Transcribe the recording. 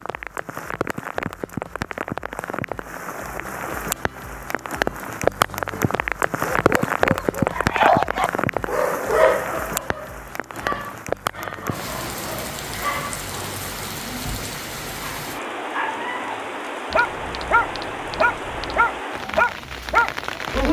(no speech)